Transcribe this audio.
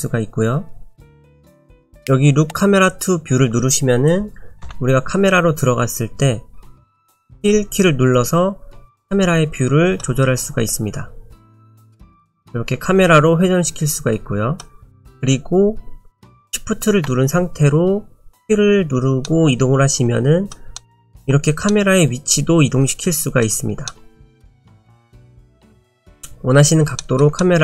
수가 있고요. 여기 룩 카메라 투 뷰를 누르시면은 우리가 카메라로 들어갔을 때 휠 키를 눌러서 카메라의 뷰를 조절할 수가 있습니다. 이렇게 카메라로 회전시킬 수가 있고요. 그리고 Shift를 누른 상태로 휠을 누르고 이동을 하시면은 이렇게 카메라의 위치도 이동시킬 수가 있습니다. 원하시는 각도로 카메라